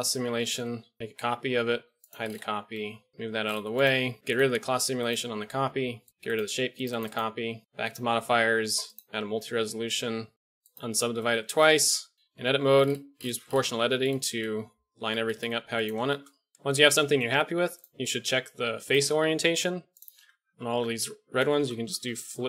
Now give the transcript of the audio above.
simulation, make a copy of it, hide the copy, move that out of the way, get rid of the class simulation on the copy, get rid of the shape keys on the copy, back to modifiers, add a multi-resolution, unsubdivide it twice. In edit mode, use proportional editing to line everything up how you want it. Once you have something you're happy with, you should check the face orientation. On all of these red ones, you can just do flip